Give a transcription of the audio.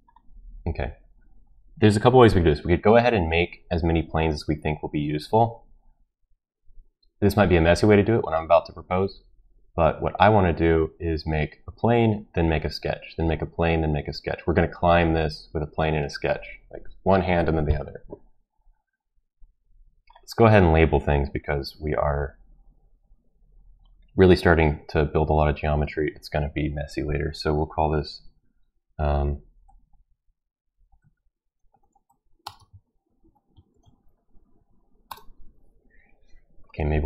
Okay. There's a couple ways we could do this. We could go ahead and make as many planes as we think will be useful. This might be a messy way to do it, what I'm about to propose. But what I want to do is make a plane, then make a sketch, then make a plane, then make a sketch. We're going to climb this with a plane and a sketch, like one hand and then the other. Let's go ahead and label things because we are really starting to build a lot of geometry. It's going to be messy later. So we'll call this okay, maybe